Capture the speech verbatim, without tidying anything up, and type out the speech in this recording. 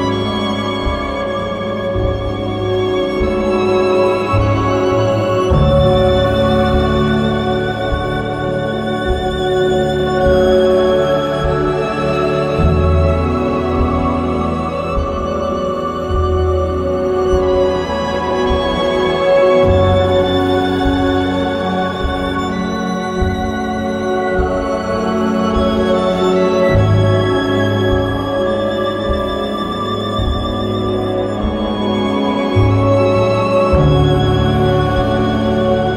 (no speech)